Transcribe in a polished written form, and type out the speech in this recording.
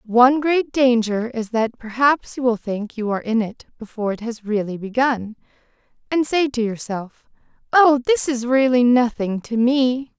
One great danger is that perhaps you will think you are in it before it has really begun, and say to yourself, "Oh, this is really nothing to me."